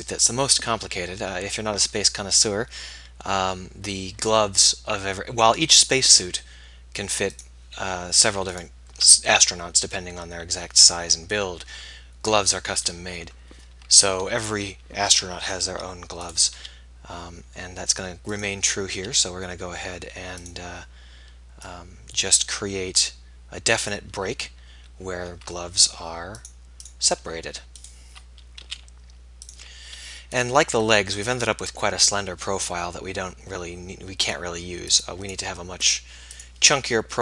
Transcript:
that's the most complicated. If you're not a space connoisseur, the gloves of while each spacesuit can fit several different astronauts depending on their exact size and build, gloves are custom made. So every astronaut has their own gloves, and that's going to remain true here. So we're going to go ahead and just create a definite break where gloves are separated. And like the legs, we've ended up with quite a slender profile that we can't really use. We need to have a much chunkier profile